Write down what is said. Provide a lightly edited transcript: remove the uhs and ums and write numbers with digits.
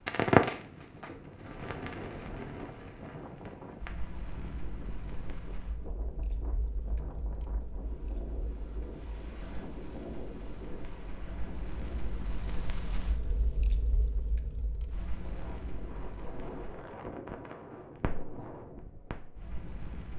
(no speech)